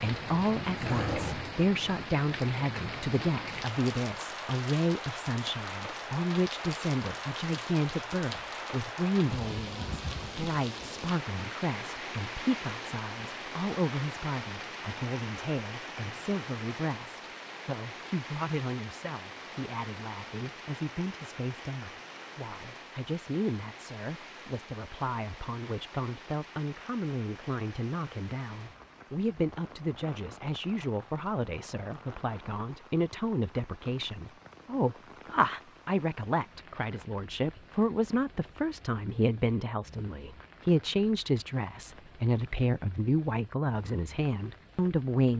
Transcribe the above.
And all at once there shot down from heaven to the depth of the abyss a ray of sunshine, on which descended a gigantic bird with rainbow wings, bright sparkling crest, and peacock's eyes all over his body, a golden tail and silvery breast. "So you brought it on yourself," he added, laughing, as he bent his face down. "Why, I just mean that, sir," was the reply, upon which Gaunt felt uncommonly inclined to knock him down. "We have been up to the judges, as usual, for holiday, sir," replied Gaunt, in a tone of deprecation. "Oh, I recollect," cried his lordship, for it was not the first time he had been to Helstonleigh. He had changed his dress, and had a pair of new white gloves in his hand, of wings